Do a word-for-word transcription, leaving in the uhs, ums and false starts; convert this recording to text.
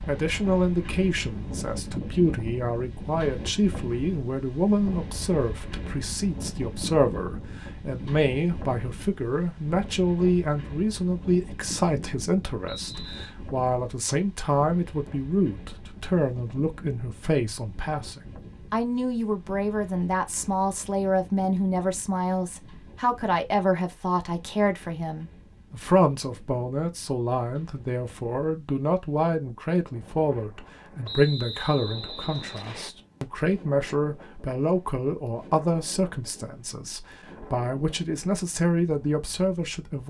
Additional indications as to beauty are required chiefly where the woman observed precedes the observer, and may, by her figure, naturally and reasonably excite his interest, while at the same time it would be rude to turn and look in her face on passing. I knew you were braver than that small slayer of men who never smiles. How could I ever have thought I cared for him? The fronts of bonnets so lined, therefore, do not widen greatly forward and bring their color into contrast, in great measure by local or other circumstances, by which it is necessary that the observer should avoid